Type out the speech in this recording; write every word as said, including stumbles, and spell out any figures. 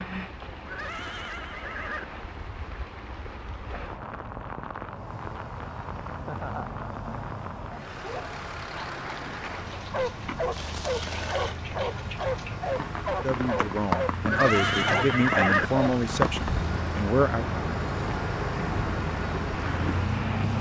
W. Jerome and others will give me an informal reception, and we're out.